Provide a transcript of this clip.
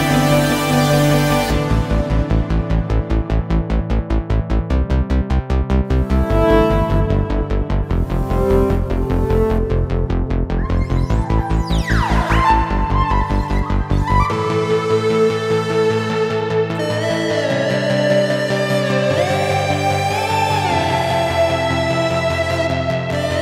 (no speech)